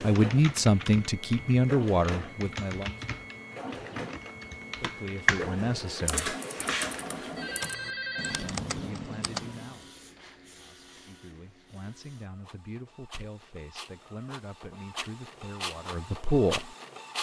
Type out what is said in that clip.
I would need something to keep me underwater with my lungs quickly if it were necessary. What do you plan to do now? Eagerly, glancing down at the beautiful pale face that glimmered up at me through the clear water of the pool.